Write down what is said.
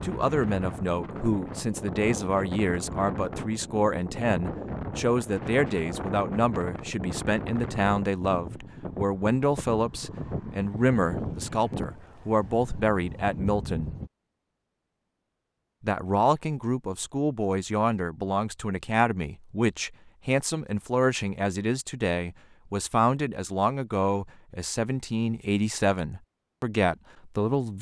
2 other men of note who, since the days of our years are but 70, chose that their days without number should be spent in the town they loved, were Wendell Phillips and Rimmer the sculptor, who are both buried at Milton. That rollicking group of schoolboys yonder belongs to an academy which, handsome and flourishing as it is today, was founded as long ago as 1787. Forget the little